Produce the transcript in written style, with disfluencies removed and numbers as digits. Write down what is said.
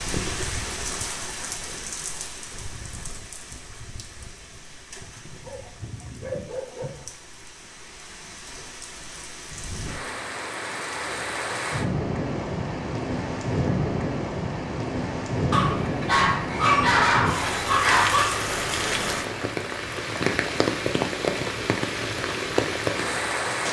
(no speech)